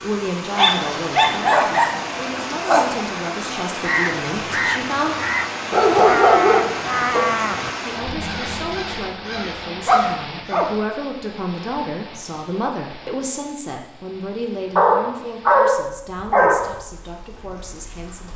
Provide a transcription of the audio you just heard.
William John had already started. When his mother went into Rubber's chest for DNA, she found the eldest was so much like her in the face and hair that whoever looked upon the daughter saw the mother. It was sunset when Bertie laid an armful of purses down on the steps of Dr. Forbes's handsome